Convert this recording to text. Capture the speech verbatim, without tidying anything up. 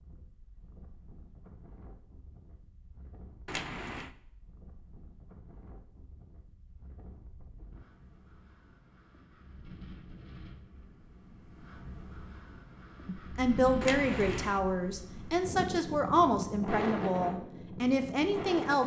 And build very great towers, and such as were almost impregnable. And if anything else